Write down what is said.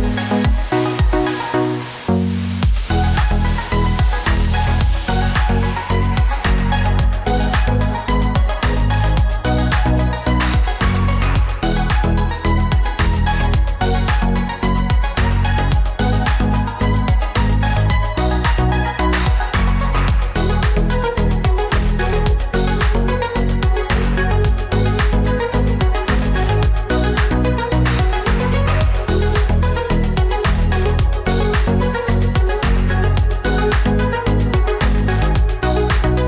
(no speech)